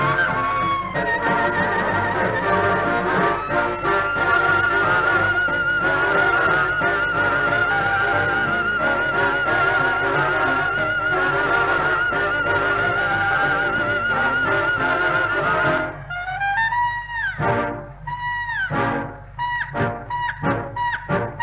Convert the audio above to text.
(no speech)